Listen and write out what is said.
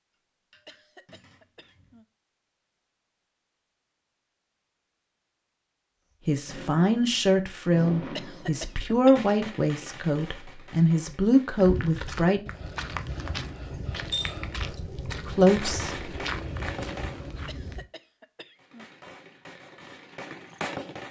His fine shirt frill, his pure white waistcoat, and his blue coat with bright close